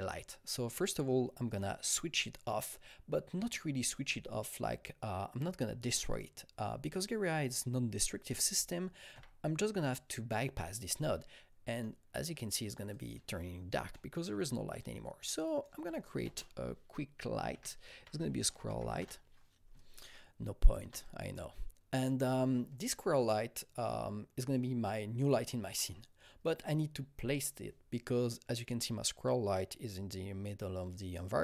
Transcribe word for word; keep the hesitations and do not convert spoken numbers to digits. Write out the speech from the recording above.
light. So first of all, I'm gonna switch it off, but not really switch it off like uh, I'm not gonna destroy it uh, because Garia is non-destructive system. I'm just gonna have to bypass this node, and as you can see, it's gonna be turning dark because there is no light anymore. So I'm gonna create a quick light. It's gonna be a squirrel light. No point, I know. And um, this squirrel light um, is gonna be my new light in my scene. But I need to place it because, as you can see, my squirrel light is in the middle of the environment.